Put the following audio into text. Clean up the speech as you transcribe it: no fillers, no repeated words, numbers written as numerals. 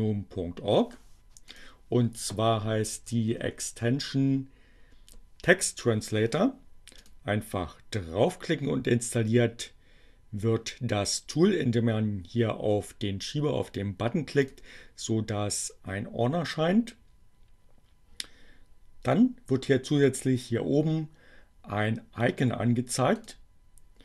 gnome.org. Und zwar heißt die Extension Text Translator. Einfach draufklicken und installiert wird das Tool, indem man hier auf den Schieber, auf den Button klickt, sodass ein Ordner erscheint. Dann wird hier zusätzlich hier oben ein Icon angezeigt.